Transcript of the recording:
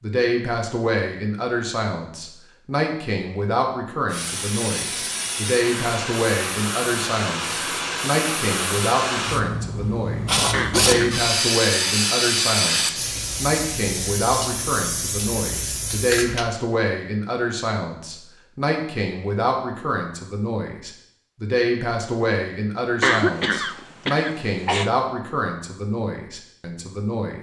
The day passed away in utter silence. Night came without recurrence of the noise. The day passed away in utter silence. Night came without recurrence of the noise. The day passed away in utter silence. Night came without recurrence of the noise. The day passed away in utter silence. Night came without recurrence of the noise. The day passed away in utter silence. Night came without recurrence of the noise.